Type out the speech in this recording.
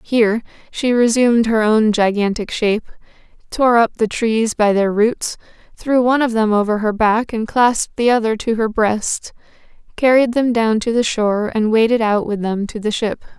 Here, she resumed her own gigantic shape, tore up the trees by their roots, threw one of them over her back and clasped the other to her breast, carried them down to the shore and waded out with them to the ship.